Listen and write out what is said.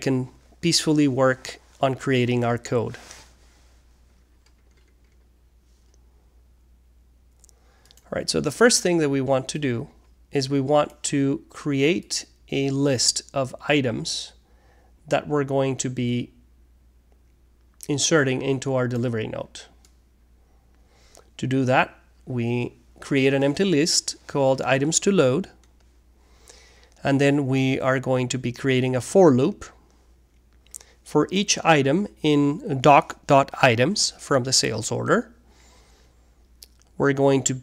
can peacefully work on creating our code. All right, so the first thing that we want to do is we want to create a list of items that we're going to be inserting into our delivery note. To do that, we create an empty list called items to load, and then we are going to be creating a for loop for each item in doc.items from the sales order. We're going to